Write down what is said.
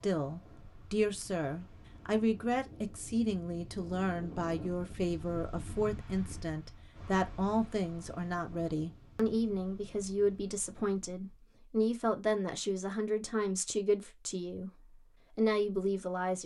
Still, dear sir, I regret exceedingly to learn by your favor of 4th instant that all things are not ready. One evening, because you would be disappointed, and you felt then that she was 100 times too good to you, and now you believe the lies